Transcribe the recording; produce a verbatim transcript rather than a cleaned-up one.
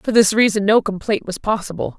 For this reason, no complaint was possible.